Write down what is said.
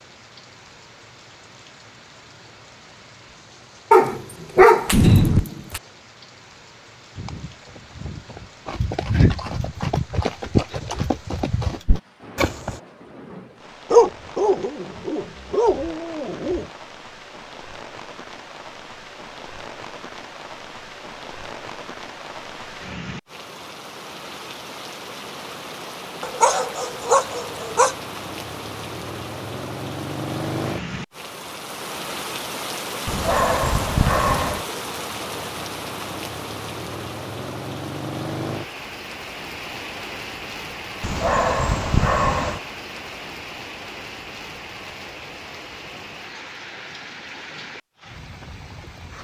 (no speech)